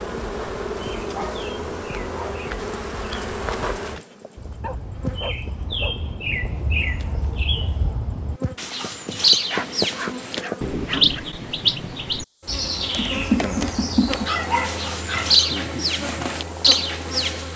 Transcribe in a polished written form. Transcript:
(no speech)